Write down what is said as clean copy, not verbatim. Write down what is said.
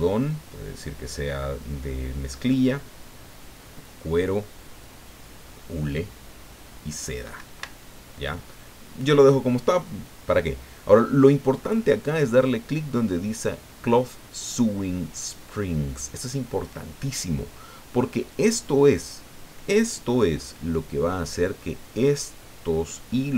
algodón, puede decir que sea de mezclilla, cuero, hule y seda. ¿Ya? Yo lo dejo como está. ¿Para qué? Ahora, lo importante acá es darle clic donde dice Cloth Sewing Springs. Eso es importantísimo, porque esto es lo que va a hacer que estos hilos